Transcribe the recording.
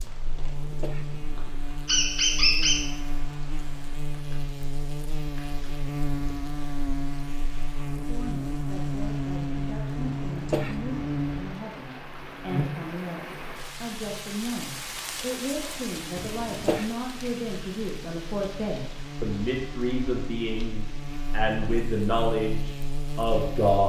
It will seem that the light has not been introduced on the fourth day. The mysteries of being and with the knowledge of God.